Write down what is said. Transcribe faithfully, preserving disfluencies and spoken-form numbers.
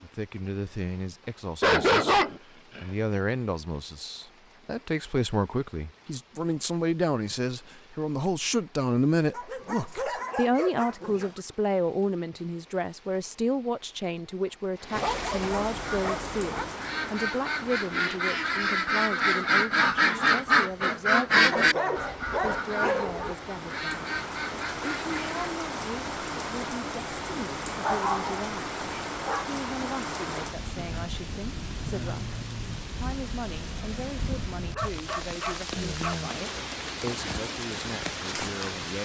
The thick into the thin is exosmosis, and the other endosmosis. That takes place more quickly. He's running somebody down, he says. He'll run the whole ship down in a minute. Look. The only articles of display or ornament in his dress were a steel watch chain to which were attached some large gold seals, and a black ribbon into which, in compliance with an old fashion scarcely ever observed in those days, his grey hair was gathered down. If we are married, it will be destiny, according to that. He was one of us who made that saying, I should think, said Ralph. Time is money, and very good money too, to those who reckon anything by it. As correctly as not, for a hero of the